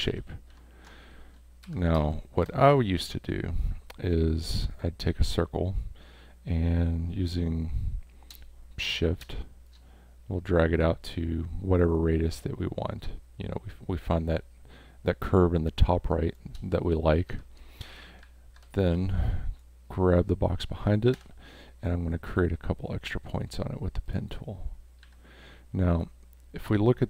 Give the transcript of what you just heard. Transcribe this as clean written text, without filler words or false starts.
shape. Now, what I used to do is I'd take a circle and using Shift, we'll drag it out to whatever radius that we want. You know, we find that curve in the top right that we like. Then grab the box behind it, and I'm going to create a couple extra points on it with the pen tool. Now, if we look at